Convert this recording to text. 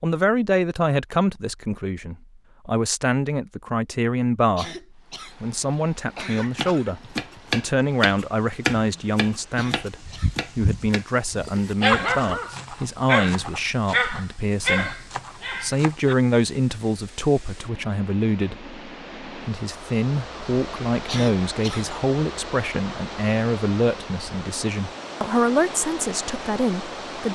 On the very day that I had come to this conclusion, I was standing at the Criterion bar when someone tapped me on the shoulder, and turning round I recognised young Stamford, who had been a dresser under me at Clark's. His eyes were sharp and piercing, save during those intervals of torpor to which I have alluded, and his thin, hawk-like nose gave his whole expression an air of alertness and decision. Her alert senses took that in. The